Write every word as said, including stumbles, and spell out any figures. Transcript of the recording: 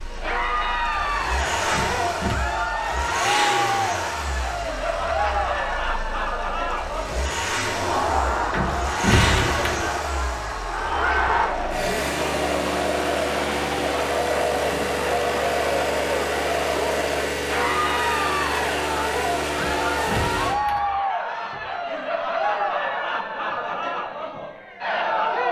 (no speech)